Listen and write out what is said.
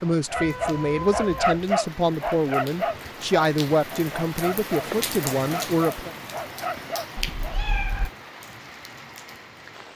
the most faithful maid was in attendance upon the poor woman. She either wept in company with the afflicted one, or